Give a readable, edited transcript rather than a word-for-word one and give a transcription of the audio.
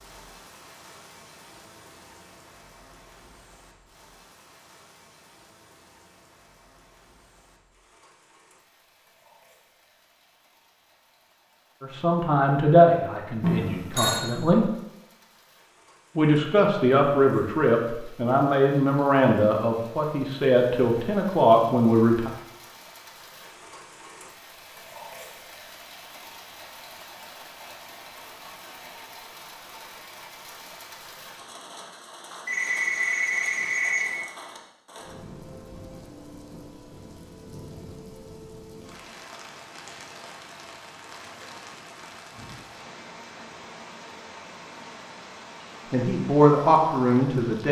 For some time today, I continued confidently. We discussed the upriver trip, and I made memoranda of what he said till 10 o'clock when we retired. And he bore the octoroon to the